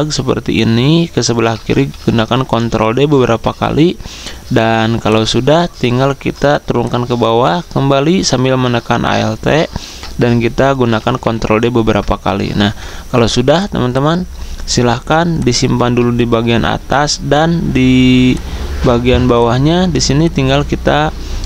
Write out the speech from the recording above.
seperti ini ke sebelah kiri, gunakan Ctrl D beberapa kali, dan kalau sudah tinggal kita turunkan ke bawah kembali sambil menekan Alt dan kita gunakan Ctrl D beberapa kali. Nah, kalau sudah teman-teman, silahkan disimpan dulu di bagian atas, dan di bagian bawahnya di sini tinggal kita